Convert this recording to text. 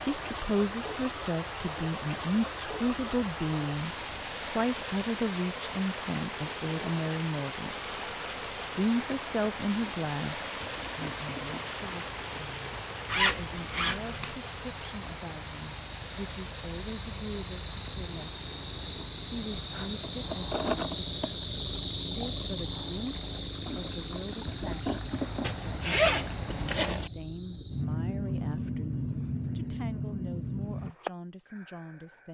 She supposes herself to be an inscrutable being, quite out of the reach and ken of ordinary mortals. Seeing herself in her glass, I invite to look again. There is an air of prescription about him which is always agreeable to Sir Leslie. He receives it as best he can. It is but a glimpse of the world of fashion, again the same miry afternoon. Mr. Tangle knows more of jaundice and jaundice than